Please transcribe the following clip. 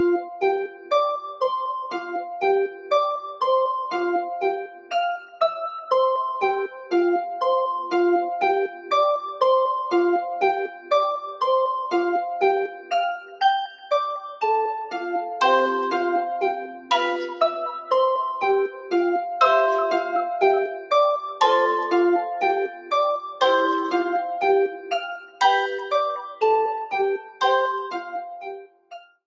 (no speech)